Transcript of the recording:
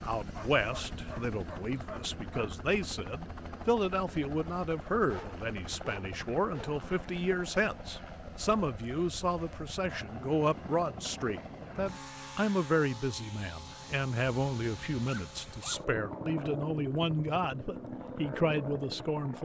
Out west, they don't believe this because they said Philadelphia would not have heard of any Spanish War until 50 years hence. Some of you saw the procession go up Broad Street. But I'm a very busy man and have only a few minutes to spare. Believed in only one God, but he cried with a scornful